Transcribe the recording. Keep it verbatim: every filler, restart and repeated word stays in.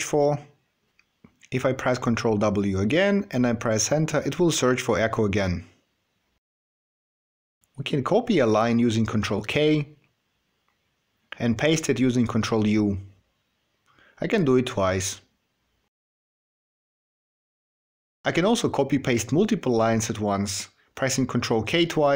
for. If I press control W again and I press enter, it will search for echo again. We can copy a line using control K and paste it using control U. I can do it twice. I can also copy paste multiple lines at once, pressing control K twice